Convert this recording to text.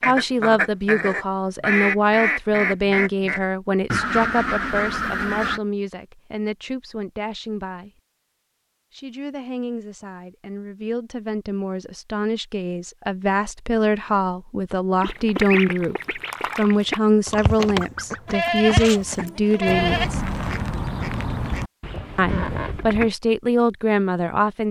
How she loved the bugle calls and the wild thrill the band gave her when it struck up a burst of martial music and the troops went dashing by. She drew the hangings aside and revealed to Ventimore's astonished gaze a vast pillared hall with a lofty domed roof, from which hung several lamps, diffusing a subdued radiance. But her stately old grandmother often